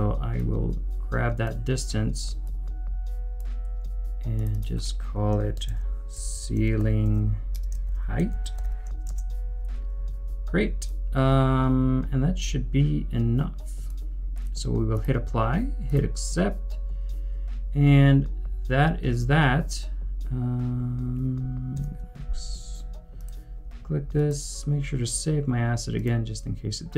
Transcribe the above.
So I will grab that distance and just call it ceiling height. Great. And that should be enough. So we will hit apply, hit accept, and that is that. Click this, make sure to save my asset again just in case it did.